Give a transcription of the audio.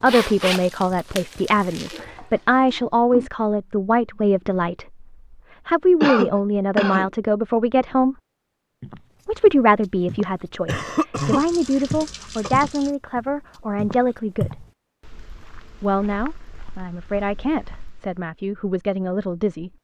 Other people may call that place the Avenue, but I shall always call it the White Way of Delight. Have we really only another mile to go before we get home? Which would you rather be if you had the choice? Divinely beautiful, or dazzlingly clever, or angelically good? Well now, I'm afraid I can't, said Matthew, who was getting a little dizzy.